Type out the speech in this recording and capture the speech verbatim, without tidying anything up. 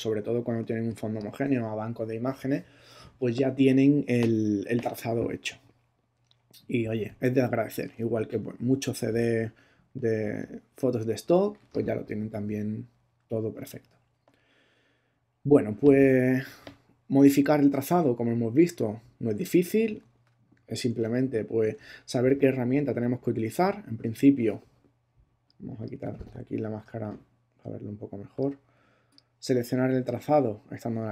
sobre todo cuando tienen un fondo homogéneo a bancos de imágenes, pues ya tienen el, el trazado hecho. Y oye, es de agradecer, igual que pues, muchos C D de fotos de stock, pues ya lo tienen también todo perfecto. Bueno, pues modificar el trazado, como hemos visto, no es difícil, es simplemente pues saber qué herramienta tenemos que utilizar. En principio, vamos a quitar aquí la máscara para verlo un poco mejor. Seleccionar el trazado estando en la